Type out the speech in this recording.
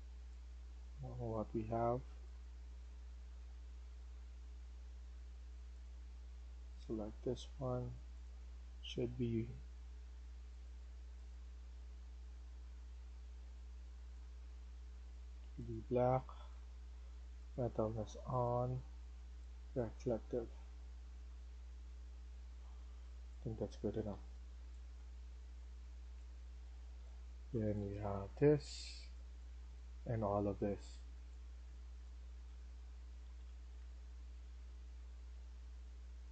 what we have. Select this one, should be black, metal is on, reflective. I think that's good enough. Then we have this and all of this.